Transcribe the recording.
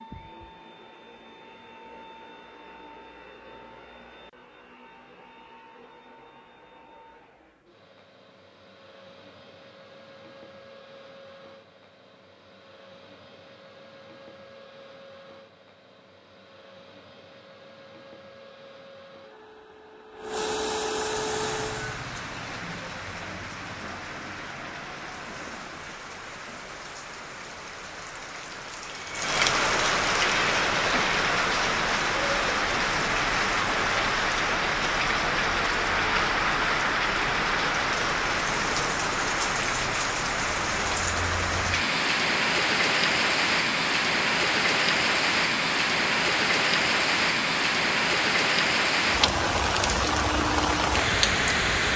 (no speech)